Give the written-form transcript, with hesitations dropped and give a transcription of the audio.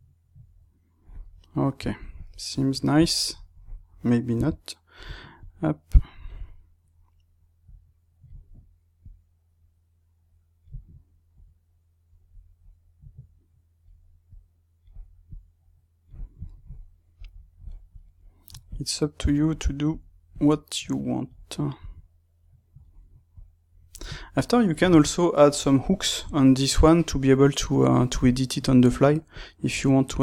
Okay, seems nice. Maybe not. Up. It's up to you to do what you want. After, you can also add some hooks on this one to be able to edit it on the fly if you want to